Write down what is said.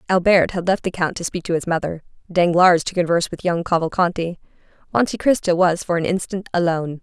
Albert had left the Count to speak to his mother, Danglars to converse with young Cavalcanti. Monte Cristo was, for an instant, alone.